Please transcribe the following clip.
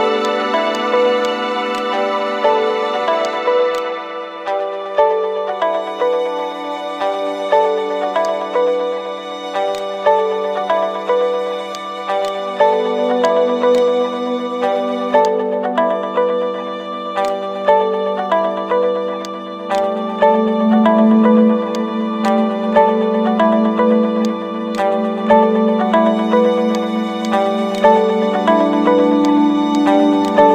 (no speech)